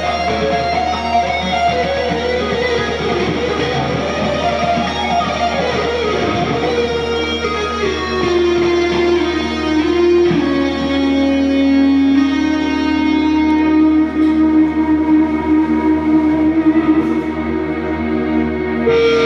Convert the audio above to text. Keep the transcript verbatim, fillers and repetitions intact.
(no speech)